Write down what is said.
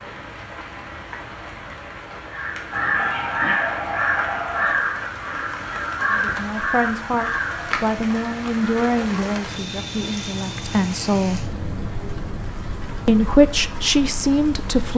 Friend's heart by the more enduring graces of the intellect and soul, in which she seemed to